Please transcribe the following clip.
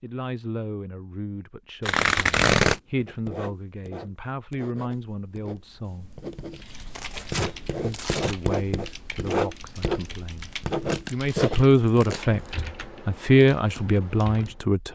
It lies low in a rude but sheltered valley, hid from the vulgar gaze, and powerfully reminds one of the old song: "It's the way to the rocks I complain." You may suppose with what effect. I fear I shall be obliged to return.